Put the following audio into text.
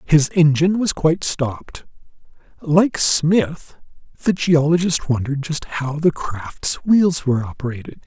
His engine was quite stopped. Like Smith, the geologist wondered just how the craft's wheels were operated.